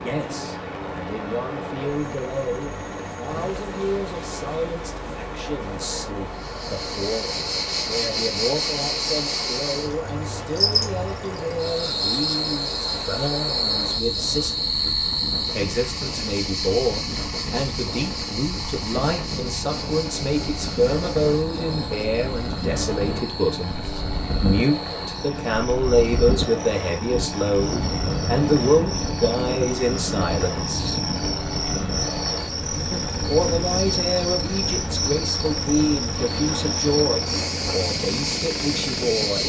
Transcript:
Yes, and in yon field below, 1,000 years of silenced action sleep before us, where the immortal accents glow, and still the eloquent air breathes, burns with system. Existence may be born, and the deep root of life and sufferance make its firm abode in bare and desolated bosoms. Mute the camel labours with the heaviest load, and the wolf dies in silence. Or the light air of Egypt's graceful queen, profuse of joy, or the waistlet which she wore